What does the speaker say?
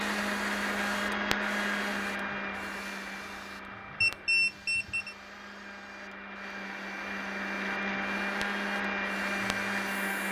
(no speech)